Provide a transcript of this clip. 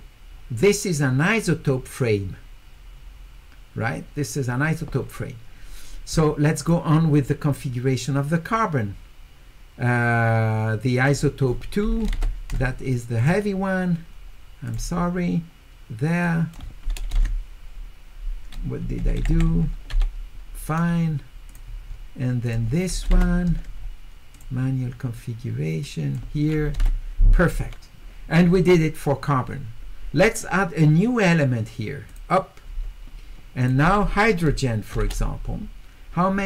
This is an isotope frame, right? This is an isotope frame. So let's go on with the configuration of the carbon. The isotope 2, that is the heavy one. I'm sorry, there. What did I do? Fine. And then this one, manual configuration here. Perfect. And we did it for carbon. Let's add a new element here, up. And now hydrogen, for example. How many